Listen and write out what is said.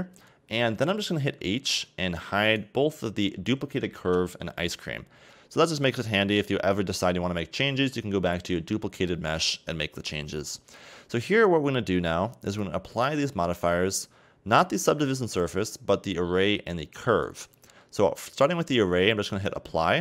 And then I'm just going to hit H and hide both of the duplicated curve and ice cream. So that just makes it handy if you ever decide you want to make changes, you can go back to your duplicated mesh and make the changes. So here what we're going to do now is we're going to apply these modifiers, not the subdivision surface, but the array and the curve. So starting with the array, I'm just going to hit apply.